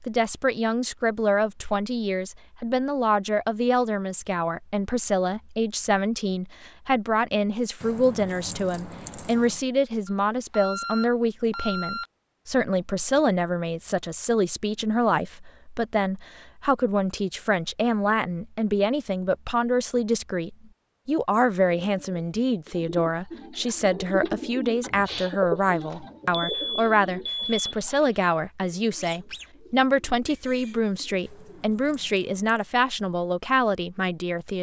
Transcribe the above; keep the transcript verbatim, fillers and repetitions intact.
The desperate young scribbler of twenty years had been the lodger of the elder Miss Gower, and Priscilla, aged seventeen, had brought in his frugal dinners to him, and receipted his modest bills on their weekly payment. Certainly Priscilla never made such a silly speech in her life, but then, how could one teach French and Latin and be anything but ponderously discreet? "You are very handsome indeed, Theodora," she said to her a few days after her arrival. Gower, or rather, Miss Priscilla Gower, as you say. Number twenty-three Broome Street. And Broome Street is not a fashionable locality, my dear Theodora.